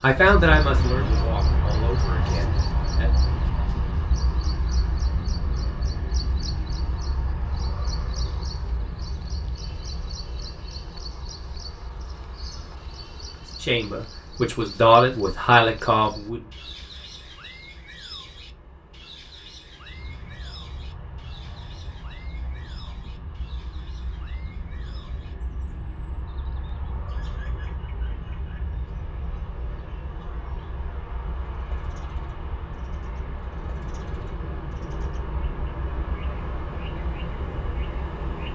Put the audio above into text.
I found that I must learn to walk all over again. Chamber, which was dotted with highly carved wood.